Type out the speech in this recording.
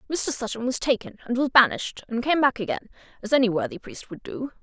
Mr. Sutton was taken and was banished, and came back again, as any worthy priest would do.